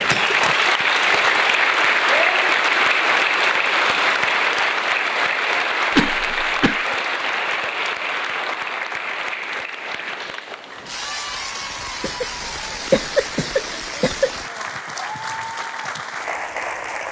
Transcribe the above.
(no speech)